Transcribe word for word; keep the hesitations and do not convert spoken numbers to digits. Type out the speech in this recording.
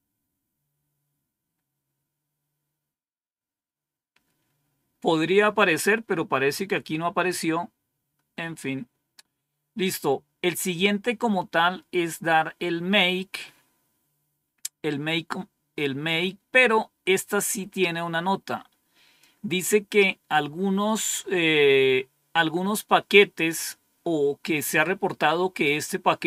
Podría aparecer, pero parece que aquí no apareció. En fin. Listo. El siguiente como tal es dar el make. El make, el make, pero esta sí tiene una nota. Dice que algunos, eh, algunos paquetes o que se ha reportado que este paquete